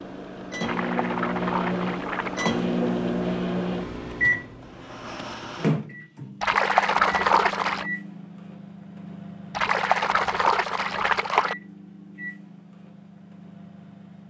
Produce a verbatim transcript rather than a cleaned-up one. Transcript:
(no speech)